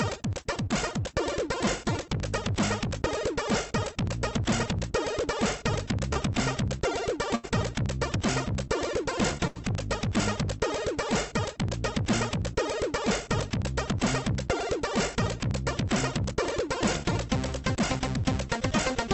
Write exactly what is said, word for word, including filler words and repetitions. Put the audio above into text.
(no speech)